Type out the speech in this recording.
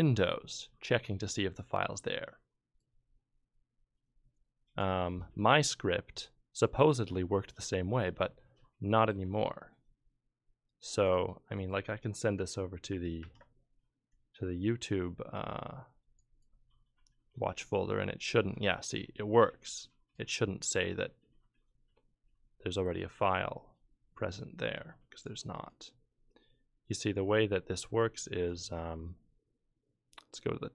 Windows, checking to see if the file's there. My script supposedly worked the same way, but not anymore. So, I mean, like, I can send this over to the YouTube watch folder, and it shouldn't. Yeah, see, it works. It shouldn't say that there's already a file present there, because there's not. You see, the way that this works is, let's go to the